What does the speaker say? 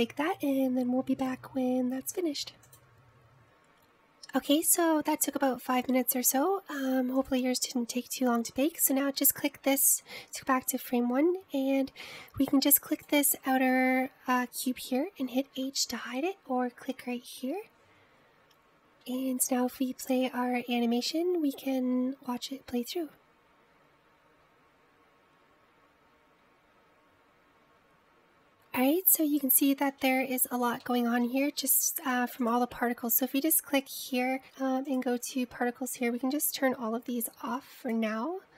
Take that and then we'll be back when that's finished. Okay, so that took about 5 minutes or so. Hopefully yours didn't take too long to bake. So now just click this to go back to frame 1, and we can just click this outer cube here and hit H to hide it, or click right here. And now if we play our animation, we can watch it play through. Alright, so you can see that there is a lot going on here just from all the particles. So if we just click here and go to particles here, we can just turn all of these off for now.